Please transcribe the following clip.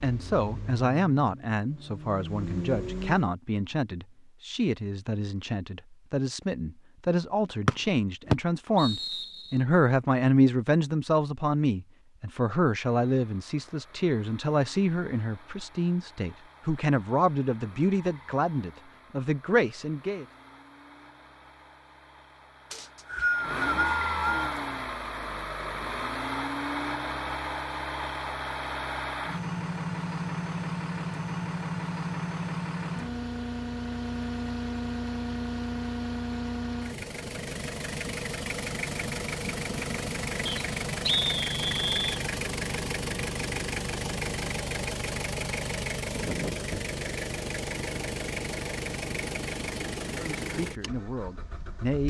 And so, as I am not, and, so far as one can judge, cannot be enchanted, she it is that is enchanted, that is smitten, that is altered, changed, and transformed. In her have my enemies revenged themselves upon me, and for her shall I live in ceaseless tears until I see her in her pristine state. Who can have robbed it of the beauty that gladdened it, of the grace and gaiety? Creature in the world, nay,